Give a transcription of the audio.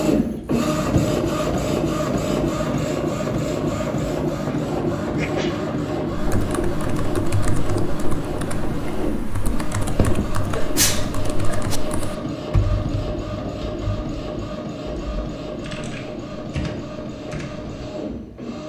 (no speech)